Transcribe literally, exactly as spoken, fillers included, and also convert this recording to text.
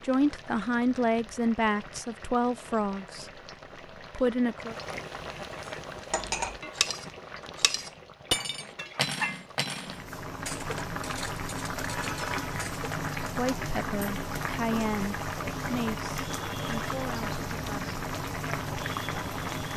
Joint the hind legs and backs of twelve frogs. Put in a close. White pepper, cayenne, mace, and four ounces of butter.